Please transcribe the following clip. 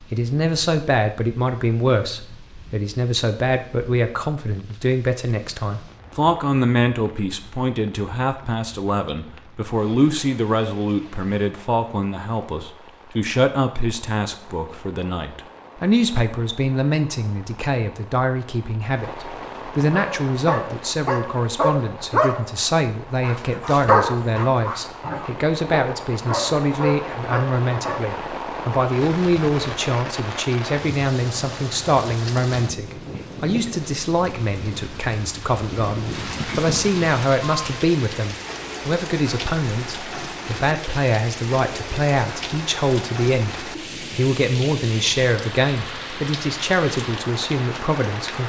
It is never so bad, but it might have been worse. It is never so bad, but we are confident of doing better next time. Clock on the mantelpiece pointed to 11:30 before Lucy the Resolute permitted Falkland the Helpless to shut up his task book for the night. A newspaper has been lamenting the decay of the diary-keeping habit, with the natural result that several correspondents have written to say that they have kept diaries all their lives. It goes about its business solidly and unromantically, and by the ordinary laws of chance it achieves every now and then something startling and romantic. I used to dislike men who took canes to Covent Garden, but I see now how it must have been with them. However good his opponent, the bad player has the right to play out each hole to the end. He will get more than his share of the game, but it is charitable to assume that Providence can